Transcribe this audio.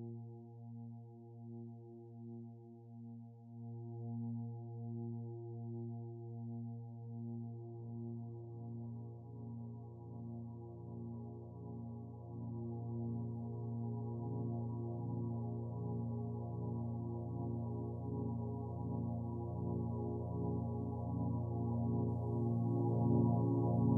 (no speech)